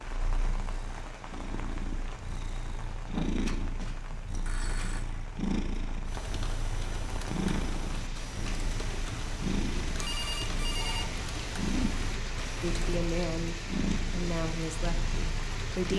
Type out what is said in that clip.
To be a man, and now he has left me.